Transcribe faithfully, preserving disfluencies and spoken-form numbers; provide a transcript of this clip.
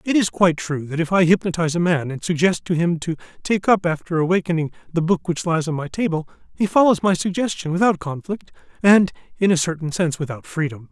It is quite true that if I hypnotize a man and suggest to him to take up after awakening the book which lies on my table, he follows my suggestion without conflict, and, in a certain sense, without freedom.